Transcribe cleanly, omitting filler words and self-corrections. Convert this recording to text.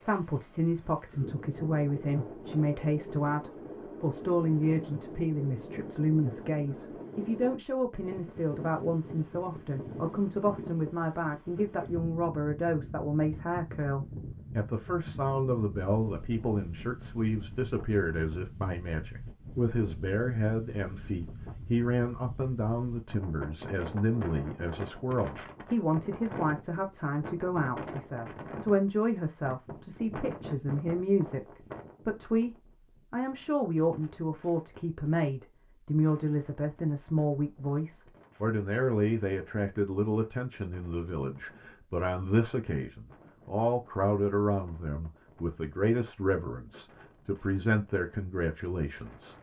Sam put it in his pocket and took it away with him, she made haste to add, forestalling the urgent appeal in Miss Tripp's luminous gaze. If you don't show up in Innisfield about once in so often, I'll come to Boston with my bag and give that young robber a dose that will make his hair curl. At the first sound of the bell, the people in shirt sleeves disappeared as if by magic. With his bare head and feet, he ran up and down the timbers as nimbly as a squirrel. He wanted his wife to have time to go out, he said, to enjoy herself, to see pictures and hear music. But I am sure we oughtn't to afford to keep a maid, demurred Elizabeth in a small, weak voice. Ordinarily they attracted little attention in the village, but on this occasion all crowded around them with the greatest reverence to present their congratulations.